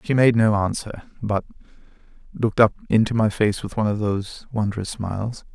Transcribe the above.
She made no answer, but looked up into my face with one of those wondrous smiles.